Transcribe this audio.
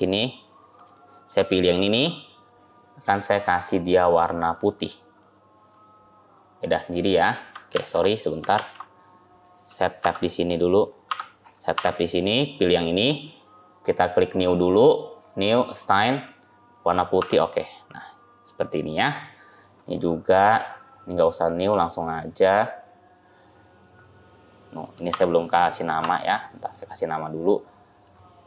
Ini saya pilih yang ini nih. Akan saya kasih dia warna putih. Beda sendiri ya. Oke, sorry sebentar. Saya tap di sini dulu. Saya tap di sini, pilih yang ini. Kita klik new dulu. New, sign, warna putih. Oke, nah seperti ini ya. Ini juga, ini nggak usah new, langsung aja. Ini saya belum kasih nama ya. Bentar, saya kasih nama dulu.